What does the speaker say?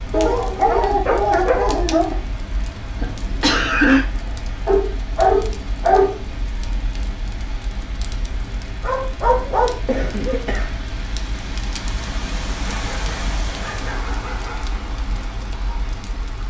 (no speech)